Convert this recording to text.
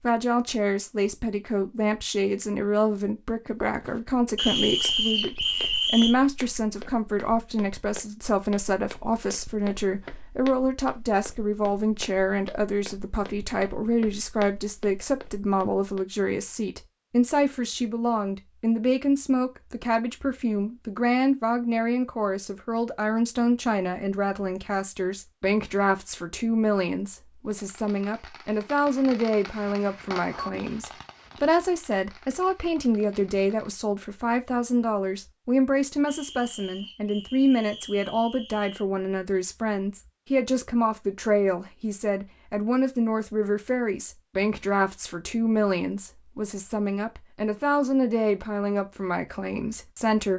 Fragile chairs, lace petticoat, lampshades, and irrelevant bric-a-brac are consequently excluded, and the master's sense of comfort often expresses itself in a set of office furniture, a roller-top desk, a revolving chair, and others of the puffy type already described as the accepted model of a luxurious seat. In Cypher's she belonged. In the bacon smoke, the cabbage perfume, the grand Wagnerian chorus of hurled ironstone china and rattling casters. "Bank drafts for $2 millions," was his summing up, "and $1,000 a day piling up for my claims." But as I said, I saw a painting the other day that was sold for $5,000. We embraced him as a specimen, and in 3 minutes we had all but died for one another as friends. He had just come off the trail, he said, at one of the North River ferries. "Bank drafts for $2 millions," was his summing up, "and $1,000 a day piling up for my claims." Center.